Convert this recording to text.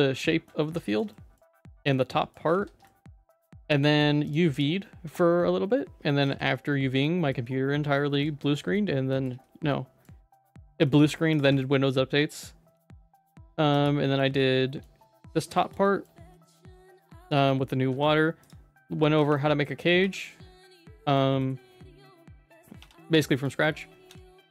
the shape of the field and the top part, and then UV'd for a little bit, and then after UVing, my computer entirely blue screened, and then no, it blue screened, then did Windows updates, and then I did this top part with the new water, went over how to make a cage, basically from scratch,